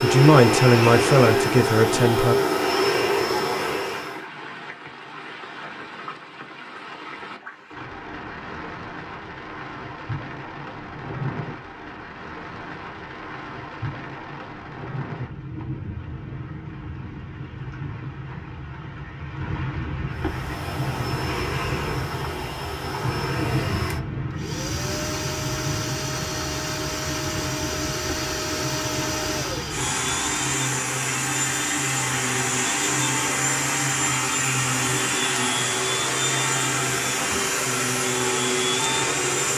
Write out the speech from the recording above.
Would you mind telling my fellow to give her a 10-putt?